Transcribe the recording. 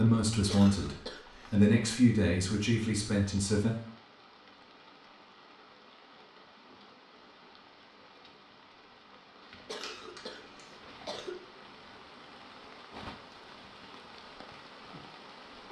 the most was wanted, and the next few days were chiefly spent in survey.